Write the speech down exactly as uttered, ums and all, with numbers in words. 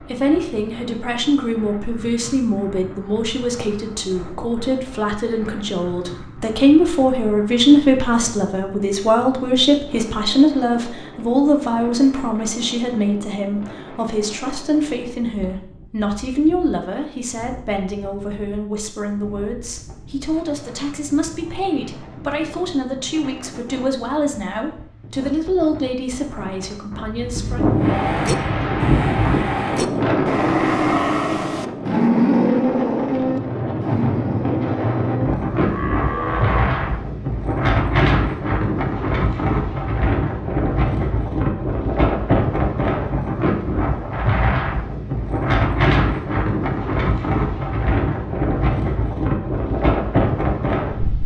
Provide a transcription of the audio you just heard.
If anything, her depression grew more perversely morbid the more she was catered to, courted, flattered and cajoled. There came before her a vision of her past lover, with his wild worship, his passionate love, of all the vows and promises she had made to him, of his trust and faith in her. "Not even your lover?" he said, bending over her and whispering the words. "He told us the taxes must be paid, but I thought another two weeks would do as well as now." To the little old lady's surprise, her companion sprang.